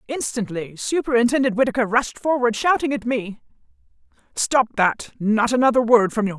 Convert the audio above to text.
Instantly, Superintendent Whitaker rushed forward, shouting at me, "Stop that! Not another word from you!